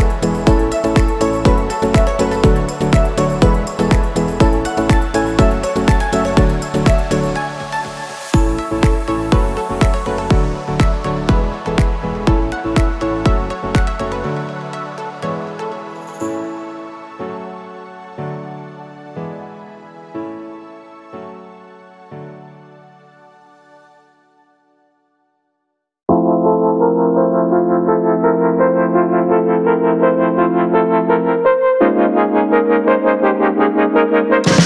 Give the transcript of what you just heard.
(no speech)